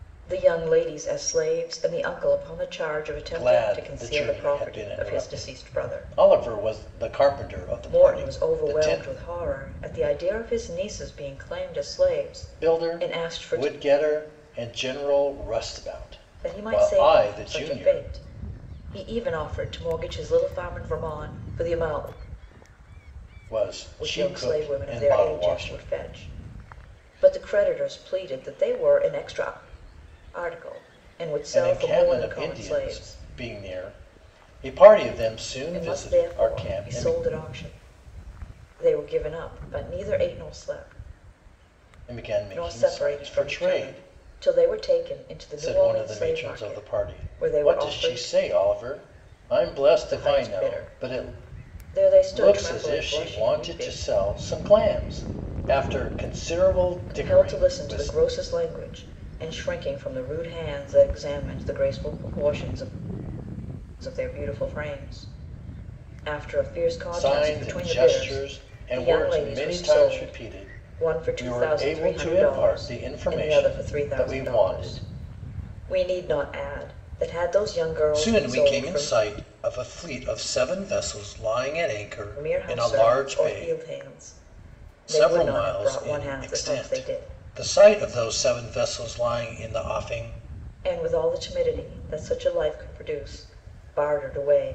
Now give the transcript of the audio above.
The young ladies as slaves, and the uncle upon the charge of attempting to conceal the property of his deceased brother. Oliver was the carpenter of the party. Morton was overwhelmed with horror at the idea of his nieces being claimed as slaves, builder, and asked for wood-getter, and general rustabout, that he might save them from such a fate. He even offered to mortgage his little farm in Vermont for the amount which young slave women of their ages would fetch. But the creditors pleaded that they were an extra article and would sell for more than common slaves. Being near, a party of them soon visited our camp. Be sold at auction. They were given up, but neither ate nor slept, and began making separated from trade till they were taken into the New Orleans slave market, of the party. Where they were offered. What does she say, Oliver? I'm blessed if I know, but it looks as if she wanted to sell some clams. After considerable dickering, to listen to the grossest language, and shrinking from the rude hands that examined the graceful proportions of their beautiful frames. After a fierce contest between the bidders, the young ladies many times repeated, one for $2,300 and the other for $3,000. We need not add that had those young girls soon we came in sight of a fleet of 7 vessels lying at anchor in a large bay, several miles in extent. The sight of those 7 vessels lying in the offing, and with all the timidity that such a life could produce, bartered away